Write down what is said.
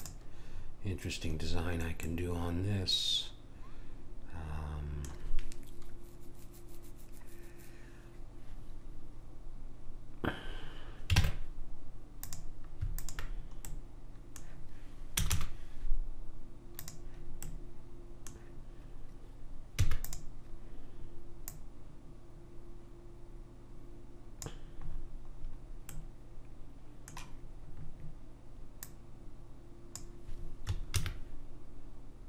interesting design I can do on this.